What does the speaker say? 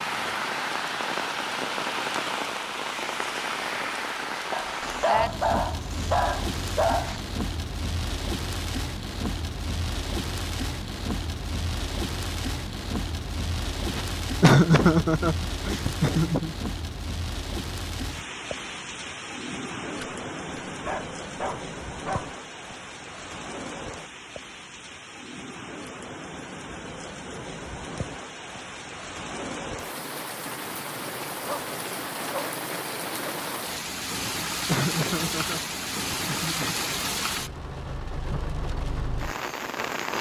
(no speech)